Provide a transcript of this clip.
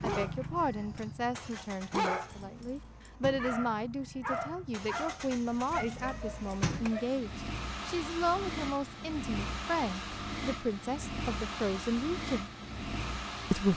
I beg your pardon, Princess, returned her niece politely, but it is my duty to tell you that your Queen Mama is at this moment engaged. She is alone with her most intimate friend, the Princess of the Frozen Region. It will